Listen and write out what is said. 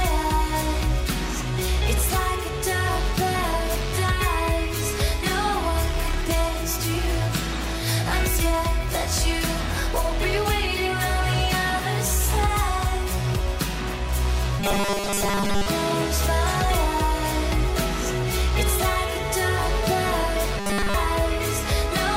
(no speech)